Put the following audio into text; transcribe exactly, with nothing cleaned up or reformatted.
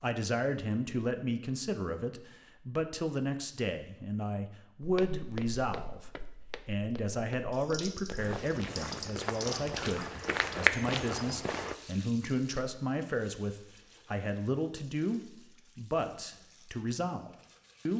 I desired him to let me consider of it but till the next day, and I would resolve; and as I had already prepared everything as well as I could as to my business and whom to entrust my affairs with, I had little to do but to resolve.